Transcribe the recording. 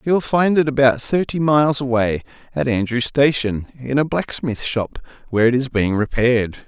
You'll find it about 30 miles away at Andrews Station in a blacksmith shop where it is being repaired.